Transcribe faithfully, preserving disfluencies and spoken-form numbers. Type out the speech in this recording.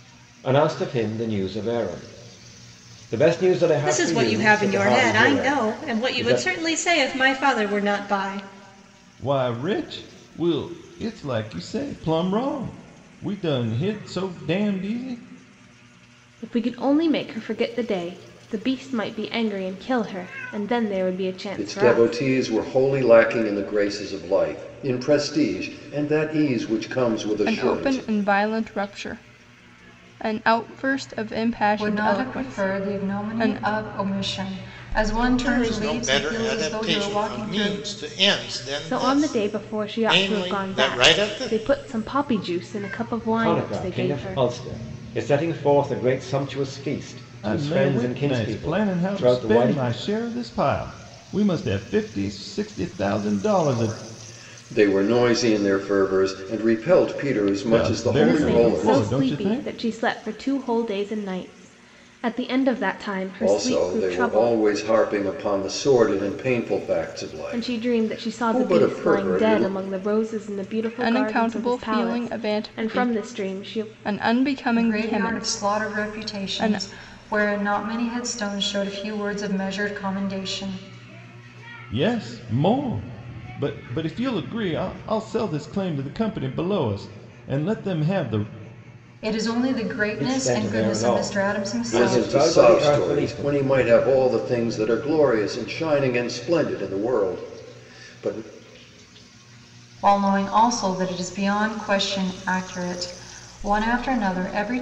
and asked of him the news of Aaron. The best news that I have This is what you, you have in your head, I know, and what you would certainly say if my father were not by. Why, Rich, well, it's like you say, plumb wrong. We done hit so damned easy. If we could only make her forget the day, the beast might be angry and kill her, and then there would be a chance its for us. Its devotees were wholly lacking in the graces of life, in prestige, and that ease which comes with assurance. An open and violent rupture. An outburst of impassioned eloquence. Would not prefer the ignominy An, of omission, as one turns no leaves and feels as though you're walking means through. To ends than so this. On the day before she ought Namely, to have gone back, right the they put some poppy juice in a cup of wine Hanukkah, which they King gave her. Ulster is setting forth a great sumptuous feast to his friends and kinspeople planning how to spend my share of this pile. We must have fifty, sixty thousand dollars. They were noisy in their fervors and repelled Peter as much yeah, as the holy rollers. So sleepy that she slept for two whole days and nights. At the end of that time, her also, sleep grew they troubled. Were always harping upon the sordid and painful facts of life. And she dreamed that she saw the oh, beast lying dead among the roses in the beautiful gardens of his palace. Of and from this dream, she an unbecoming graveyard of slaughtered reputations, an, wherein not many headstones showed a few words of measured commendation. Yes, more. But but if you'll agree, I'll, I'll sell this claim to the company below us, and let them have the... It is only the greatness and goodness of Mister Adams himself. Listen to sob stories when he might have all the things that are glorious and shining and splendid in the world. But while knowing also that it is beyond question accurate, one after another, every